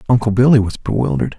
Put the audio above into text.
Uncle Billy was bewildered.